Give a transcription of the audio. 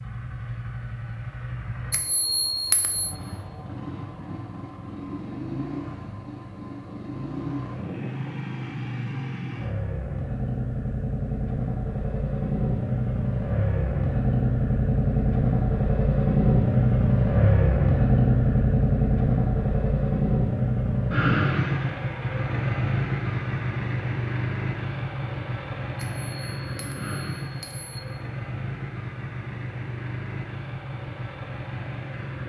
(no speech)